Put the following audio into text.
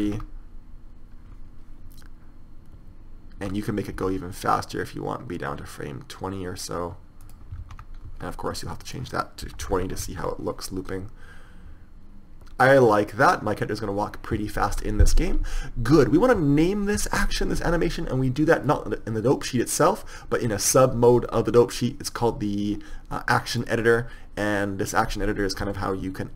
and you can make it go even faster if you want, be down to frame 20 or so. And of course you'll have to change that to 20 to see how it looks looping. I like that. My character is going to walk pretty fast in this game. Good. We want to name this action, this animation, and we do that not in the dope sheet itself, but in a sub mode of the dope sheet. It's called the action editor, and this action editor is kind of how you can